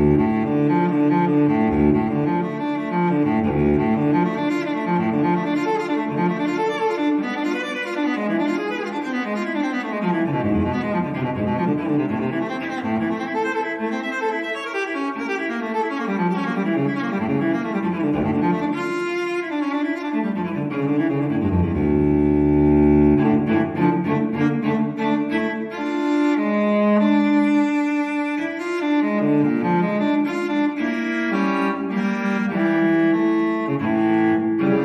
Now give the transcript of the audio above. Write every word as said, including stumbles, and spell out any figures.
(no speech)